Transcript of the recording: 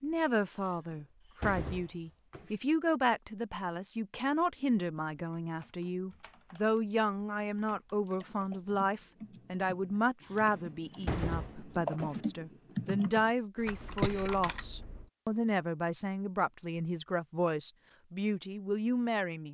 "Never, father," cried Beauty. "If you go back to the palace, you cannot hinder my going after you. Though young, I am not over fond of life, and I would much rather be eaten up by the monster than die of grief for your loss." More than ever by saying abruptly in his gruff voice, "Beauty, will you marry me